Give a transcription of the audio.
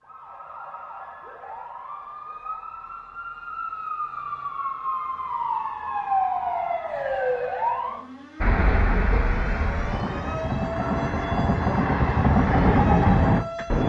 (no speech)